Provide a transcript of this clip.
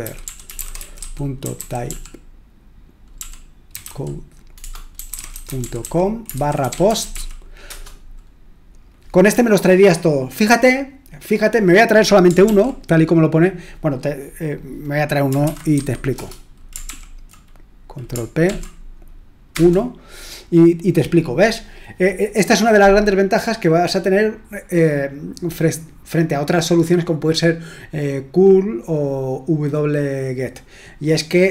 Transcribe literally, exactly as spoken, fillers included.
punto type code punto com barra post. Con este me los traerías todos. Fíjate, fíjate, me voy a traer solamente uno, tal y como lo pone. Bueno, te, eh, me voy a traer uno y te explico. Control P, uno, y, y te explico, ¿ves? Eh, esta es una de las grandes ventajas que vas a tener eh, frente a otras soluciones como puede ser eh, curl o wget, y es que